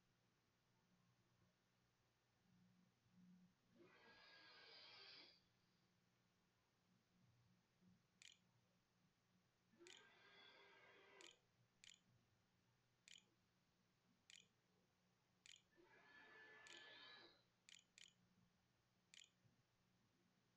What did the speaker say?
(no speech)